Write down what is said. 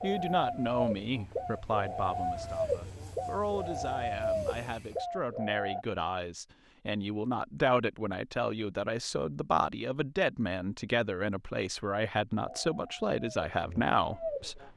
"You do not know me," replied Baba Mustapha. "For old as I am, I have extraordinary good eyes, and you will not doubt it when I tell you that I sewed the body of a dead man together in a place where I had not so much light as I have now.